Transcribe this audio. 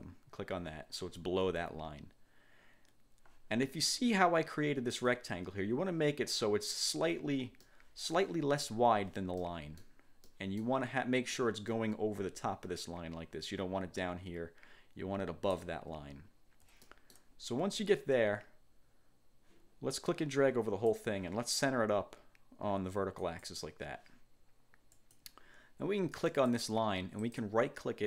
Click on that so it's below that line. And if you see how I created this rectangle here, you want to make it so it's slightly less wide than the line. And you want to make sure it's going over the top of this line like this. You don't want it down here. You want it above that line. So once you get there, let's click and drag over the whole thing and let's center it up on the vertical axis like that. Now we can click on this line and we can right click it